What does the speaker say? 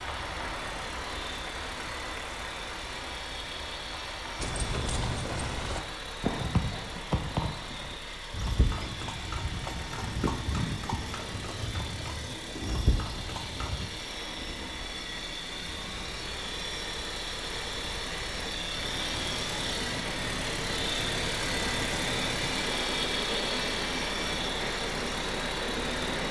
(no speech)